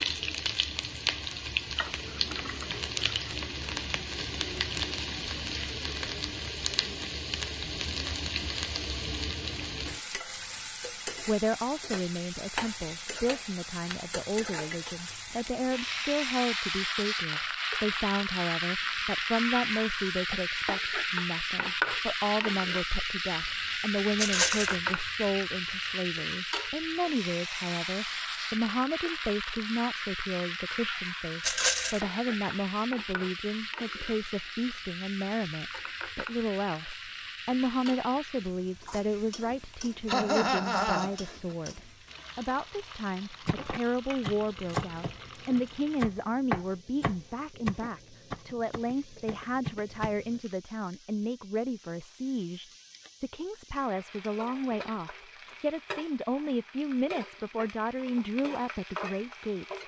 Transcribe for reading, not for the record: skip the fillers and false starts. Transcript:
where there also remained a temple built in the time of the older religion that the Arabs still held to be sacred. They found, however, that from that mercy they could expect nothing, for all the men were put to death, and the women and children were sold into slavery. In many ways, however, the Mohammedan faith was not so pure as the Christian faith, for the heaven that Muhammad believed in was a place of feasting and merriment, but little else. And Muhammad also believed that it was right to teach his religion by the sword. About this time, a terrible war broke out, and the king and his army were beaten back and back, till at length they had to retire into the town and make ready for a siege. The king's palace was a long way off, yet it seemed only a few minutes before Dadarim drew up at the great gates,